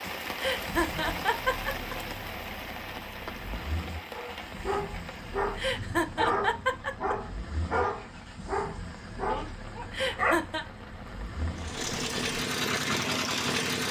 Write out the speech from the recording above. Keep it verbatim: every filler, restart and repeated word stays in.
(no speech)